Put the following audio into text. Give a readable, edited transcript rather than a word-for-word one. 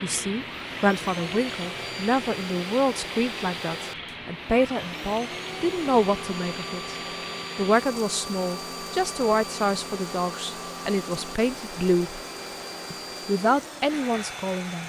You see, Grandfather Winkle never in the world screamed like that, and Peter and Paul didn't know what to make of it. The wagon was small, just the right size for the dogs, and it was painted blue, without anyone's calling them.